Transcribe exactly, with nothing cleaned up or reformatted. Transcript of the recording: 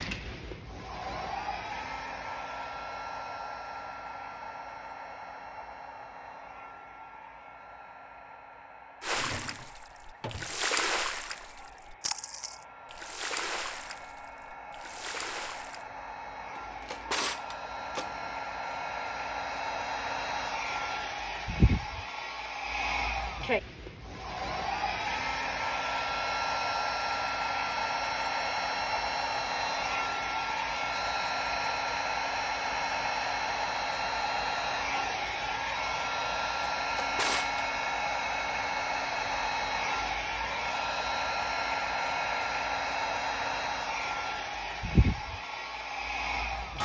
Okay.